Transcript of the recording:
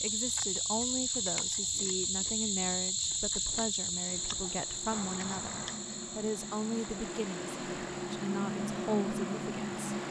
existed only for those who see nothing in marriage but the pleasure married people get from one another, that is only the beginnings of marriage and not its whole significance.